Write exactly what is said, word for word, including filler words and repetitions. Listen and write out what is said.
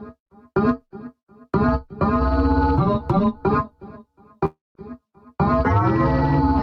(no speech)